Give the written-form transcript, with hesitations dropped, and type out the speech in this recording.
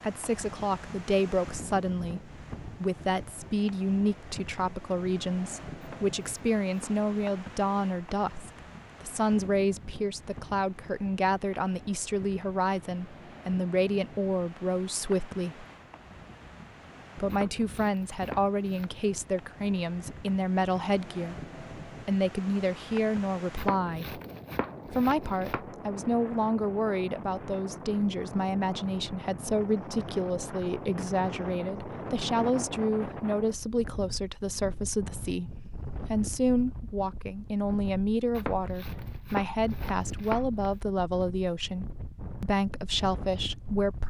At 6 o'clock, the day broke suddenly, with that speed unique to tropical regions, which experience no real dawn or dusk. The sun's rays pierced the cloud curtain gathered on the easterly horizon, and the radiant orb rose swiftly. But my two friends had already encased their craniums in their metal headgear, and they could neither hear nor reply. For my part, I was no longer worried about those dangers my imagination had so ridiculously exaggerated. The shallows drew noticeably closer to the surface of the sea, and soon, walking in only a meter of water, my head passed well above the level of the ocean. A bank of shellfish, where